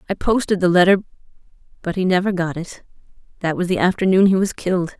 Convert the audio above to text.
I posted the letter, but he never got it. That was the afternoon he was killed.